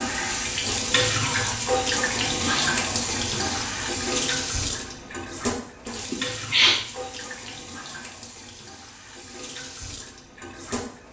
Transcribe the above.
(no speech)